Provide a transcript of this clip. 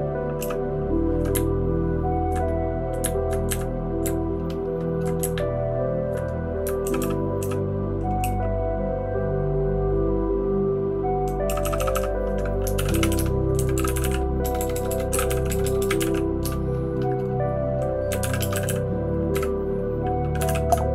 (no speech)